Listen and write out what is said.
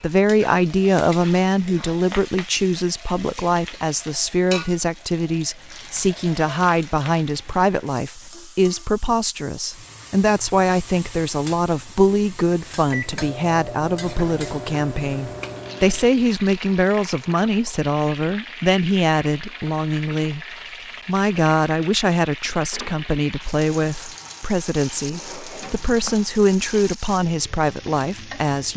The very idea of a man who deliberately chooses public life as the sphere of his activities, seeking to hide behind his private life, is preposterous. And that's why I think there's a lot of bully good fun to be had out of a political campaign. "They say he's making barrels of money," said Oliver. Then he added, longingly, "My God, I wish I had a trust company to play with." Presidency. The persons who intrude upon his private life, as